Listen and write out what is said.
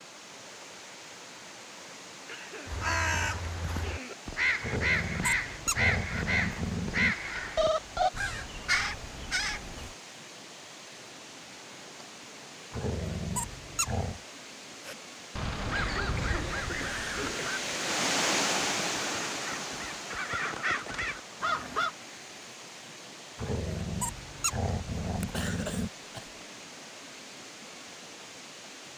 (no speech)